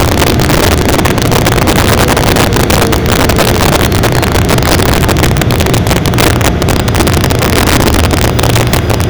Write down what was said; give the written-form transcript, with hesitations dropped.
(no speech)